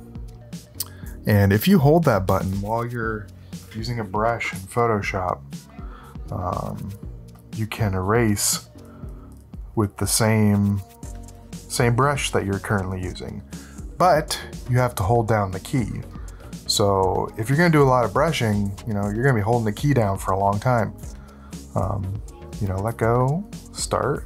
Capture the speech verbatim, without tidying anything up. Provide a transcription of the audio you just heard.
And if you hold that button while you're using a brush in Photoshop, um, you can erase with the same, same brush that you're currently using. But you have to hold down the key. So if you're gonna do a lot of brushing, you know, you're gonna be holding the key down for a long time. Um, you know, let go, start,